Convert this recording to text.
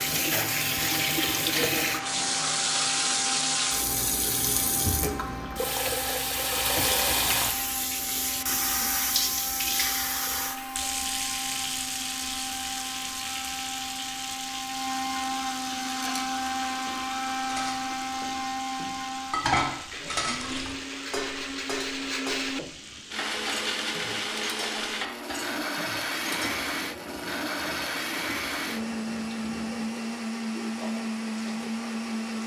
(no speech)